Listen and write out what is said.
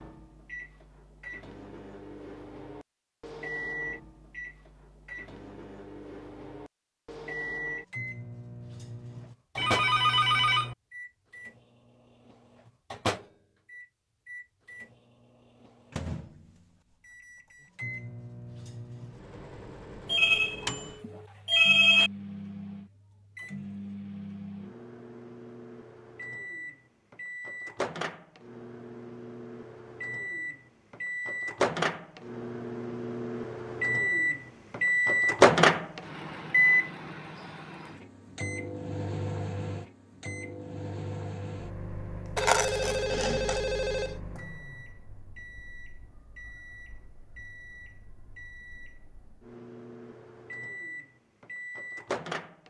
(no speech)